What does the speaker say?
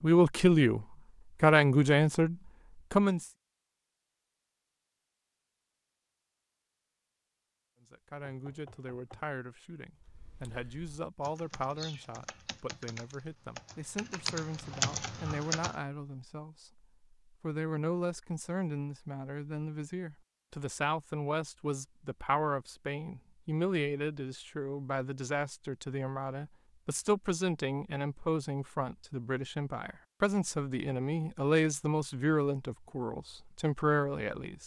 We will kill you. Kara and Guja answered, come and see. Kara and Guja till they were tired of shooting, and had used up all their powder and shot, but they never hit them. They sent their servants about, and they were not idle themselves, for they were no less concerned in this matter than the vizier. To the south and west was the power of Spain, humiliated, it is true, by the disaster to the Armada, but still presenting an imposing front to the British Empire. The presence of the enemy allays the most virulent of quarrels, temporarily at least.